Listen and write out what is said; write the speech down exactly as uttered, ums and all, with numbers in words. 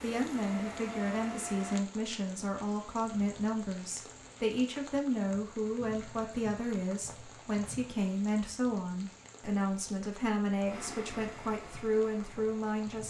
The young men who figure at embassies and missions are all cognate numbers. They each of them know who and what the other is, whence he came, and so on. Announcement of ham and eggs, which went quite through and through mine just